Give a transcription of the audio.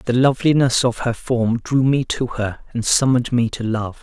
The loveliness of her form drew me to her and summoned me to love.